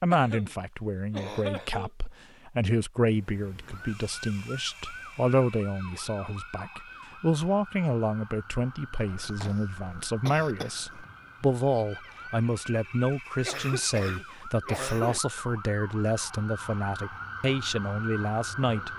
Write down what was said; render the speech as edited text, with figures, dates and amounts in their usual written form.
A man, in fact, wearing a grey cap, and whose grey beard could be distinguished, although they only saw his back, was walking along about 20 paces in advance of Marius. Above all, I must let no Christian say that the philosopher dared less than the fanatic. Only last night